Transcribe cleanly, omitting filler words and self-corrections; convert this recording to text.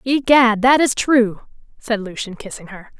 "Egad, that is true," said Lucian, kissing her.